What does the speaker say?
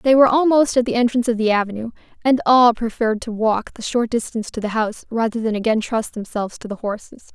They were almost at the entrance of the avenue, and all preferred to walk the short distance to the house rather than again trust themselves to the horses.